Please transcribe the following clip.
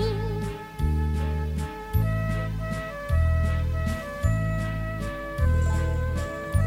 (no speech)